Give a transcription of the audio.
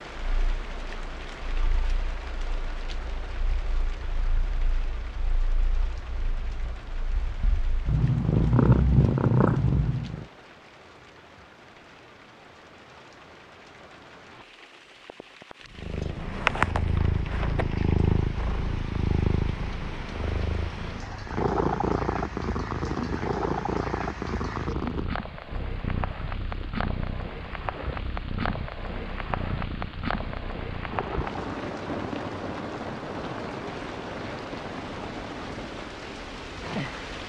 (no speech)